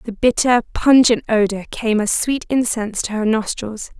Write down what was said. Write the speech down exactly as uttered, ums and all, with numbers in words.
The bitter, pungent odour came as sweet incense to her nostrils.